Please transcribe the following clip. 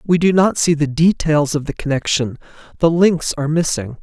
We do not see the details of the connection. The links are missing.